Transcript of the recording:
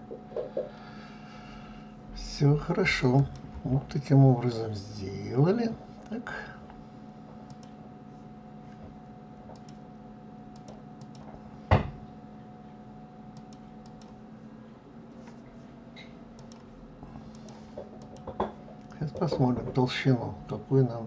Все хорошо. Вот таким образом сделали. Так. Сейчас посмотрим толщину, какой нам